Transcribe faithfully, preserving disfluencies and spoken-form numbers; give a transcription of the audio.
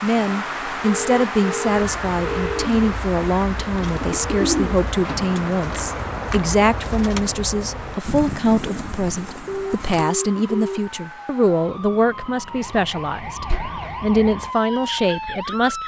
Men, instead of being satisfied in obtaining for a long time what they scarcely hope to obtain once, exact from their mistresses a full account of the present, the past, and even the future. As a rule, the work must be specialized, and in its final shape it must